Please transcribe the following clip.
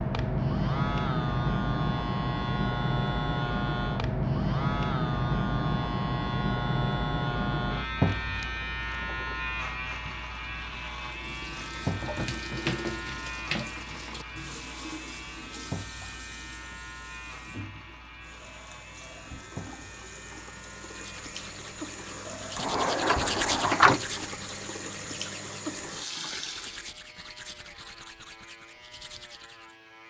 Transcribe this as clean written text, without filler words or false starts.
(no speech)